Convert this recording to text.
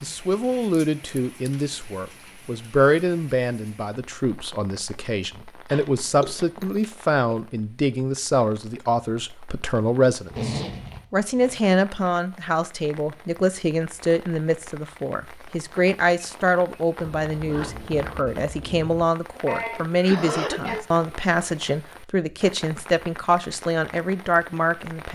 The swivel alluded to in this work was buried and abandoned by the troops on this occasion, and it was subsequently found in digging the cellars of the author's paternal residence. Resting his hand upon the house table, Nicholas Higgins stood in the midst of the floor, his great eyes startled open by the news he had heard as he came along the court for many busy times, along the passage and through the kitchen, stepping cautiously on every dark mark in the